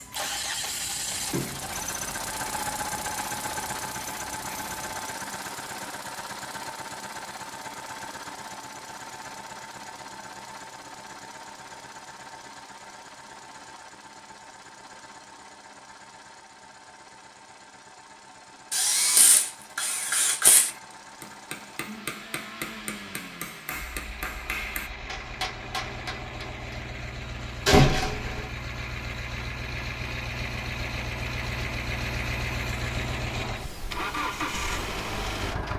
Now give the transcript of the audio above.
(no speech)